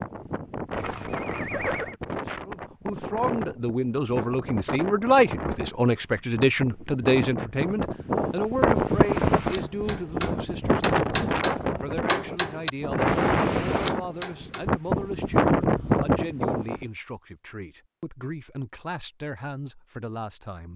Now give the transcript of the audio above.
Who thronged the windows overlooking the scene were delighted with this unexpected addition to the day's entertainment, and a word of praise is due to the Lowe sisters for their excellent idea of a fatherless and motherless children, a genuinely instructive treat. With grief and clasped their hands for the last time.